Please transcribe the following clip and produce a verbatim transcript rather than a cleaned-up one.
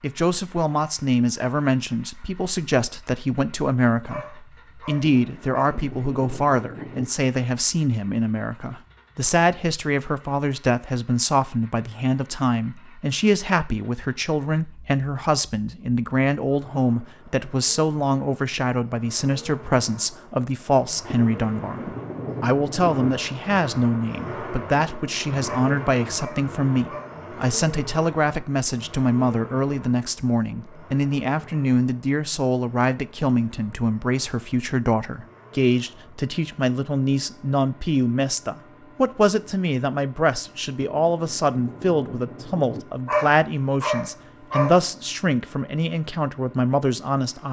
If Joseph Wilmot's name is ever mentioned, people suggest that he went to America. Indeed, there are people who go farther and say they have seen him in America. The sad history of her father's death has been softened by the hand of time, and she is happy with her children and her husband in the grand old home that was so long overshadowed by the sinister presence of the false Henry Dunbar. I will tell them that she has no name, but that which she has honored by accepting from me. I sent a telegraphic message to my mother early the next morning, and in the afternoon the dear soul arrived at Kylmington to embrace her future daughter, engaged to teach my little niece non più mesta. What was it to me that my breast should be all of a sudden filled with a tumult of glad emotions, and thus shrink from any encounter with my mother's honest